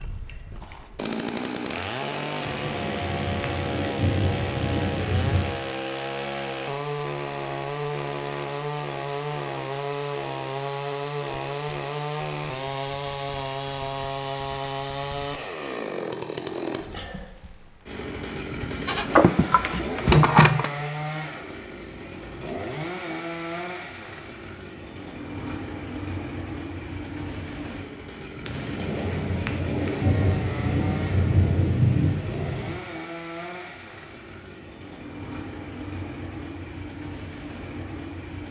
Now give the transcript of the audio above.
(no speech)